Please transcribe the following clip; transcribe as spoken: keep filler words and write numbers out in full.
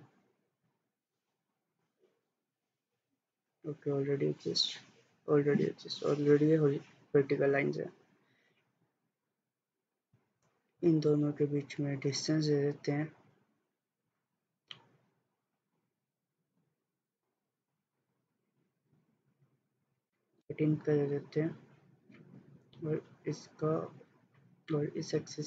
Okay, already adjust already adjust already ये vertical lines है। इन दोनों के बीच में डिस्टेंस दे देते हैं एटीन का दे देते हैं और इसका और इस एक्सिस